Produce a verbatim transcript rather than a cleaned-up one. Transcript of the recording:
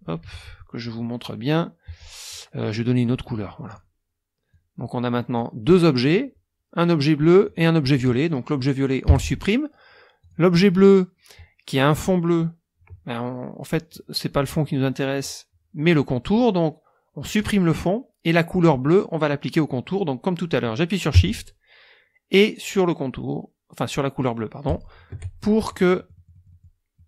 hop, que je vous montre bien, euh, je vais donner une autre couleur, voilà. Donc on a maintenant deux objets, un objet bleu et un objet violet. Donc l'objet violet, on le supprime. L'objet bleu, qui a un fond bleu, ben on, en fait, c'est pas le fond qui nous intéresse, mais le contour. Donc on supprime le fond, et la couleur bleue, on va l'appliquer au contour. Donc comme tout à l'heure, j'appuie sur Shift, et sur le contour, enfin sur la couleur bleue, pardon, pour que